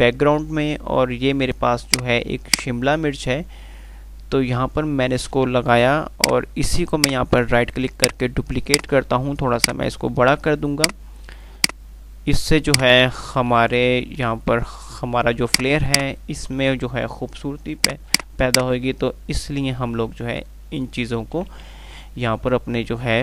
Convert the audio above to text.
Background में, और ये मेरे पास जो है एक शिमला मिर्च है। तो यहाँ पर मैंने इसको लगाया और इसी को मैं यहाँ पर राइट क्लिक करके डुप्लीकेट करता हूँ। थोड़ा सा मैं इसको बड़ा कर दूँगा। इससे जो है हमारे यहाँ पर हमारा जो फ्लेयर है इसमें जो है खूबसूरती पैदा होगी। तो इसलिए हम लोग जो है इन चीज़ों को यहाँ पर अपने जो है